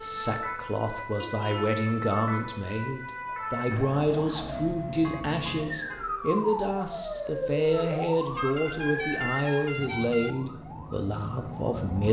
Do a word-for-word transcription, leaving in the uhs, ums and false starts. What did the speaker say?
Sackcloth was thy wedding garment made, thy bridal's fruit is ashes. In the dust the fair-haired daughter of the isles is laid, for love of millions.